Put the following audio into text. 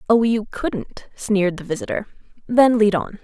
"Oh, you couldn't," sneered the visitor. "Then lead on."